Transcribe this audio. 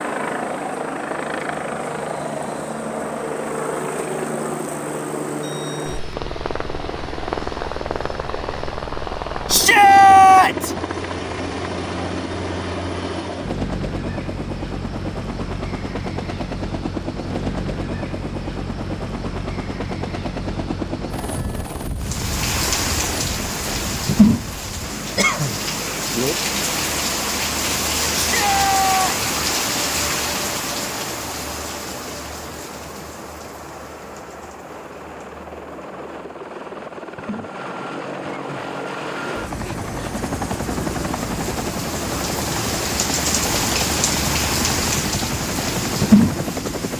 (no speech)